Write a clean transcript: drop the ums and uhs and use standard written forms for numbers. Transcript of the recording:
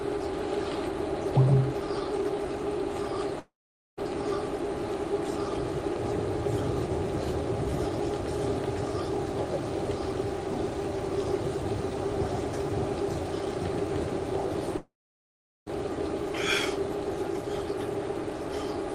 (no speech)